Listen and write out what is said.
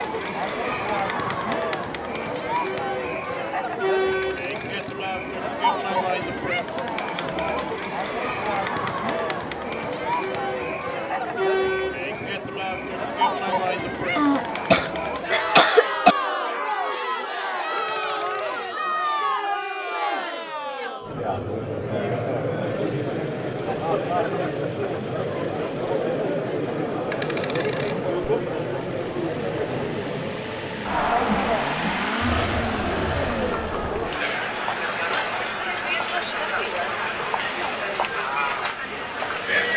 (no speech)